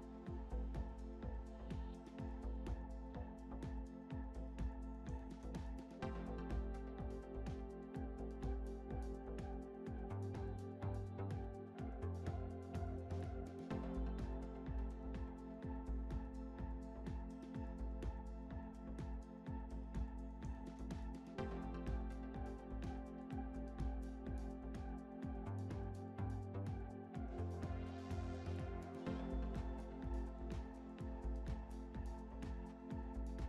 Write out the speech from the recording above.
(no speech)